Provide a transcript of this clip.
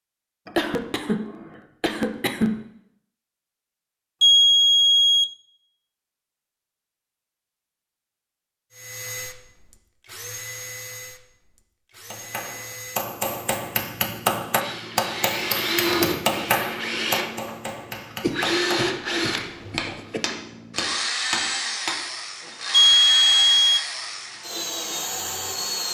(no speech)